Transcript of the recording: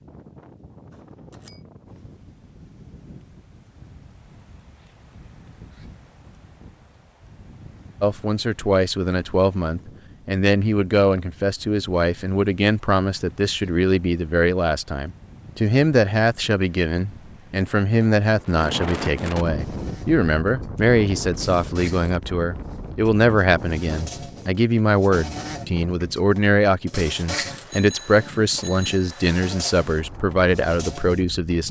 Once or twice within a 12-month, and then he would go and confess to his wife, and would again promise that this should really be the very last time. To him that hath shall be given, and from him that hath not shall be taken away. You remember. Mary, he said softly, going up to her, it will never happen again. I give you my word. Routine with its ordinary occupations, and its breakfasts, lunches, dinners, and suppers provided out of the produce of the estate.